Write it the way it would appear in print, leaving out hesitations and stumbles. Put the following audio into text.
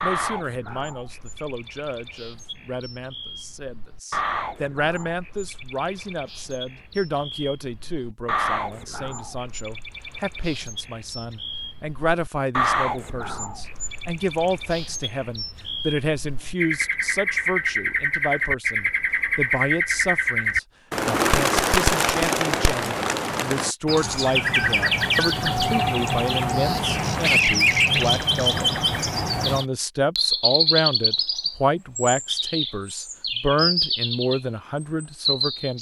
No sooner had Minos, the fellow judge of Rhadamanthus, said this, than Rhadamanthus, rising up, said, Here Don Quixote too broke silence, saying to Sancho, Have patience, my son, and gratify these noble persons, and give all thanks to heaven that it has infused such virtue into thy person, that by its sufferings thou canst disenchant the enchanted and restore to life the dead, covered completely by an immense canopy of black velvet. And on the steps all round it, white wax tapers burned in more than 100 silver candles.